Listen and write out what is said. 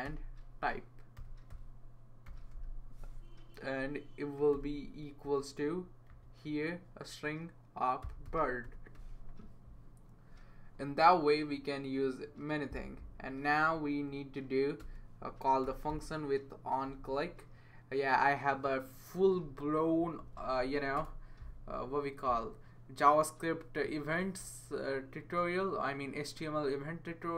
and type, and it will be equals to here a string of bird. In that way we can use many things. And now we need to do call the function with on click. Yeah, I have a full-blown what we call JavaScript events tutorial, I mean HTML event tutorial.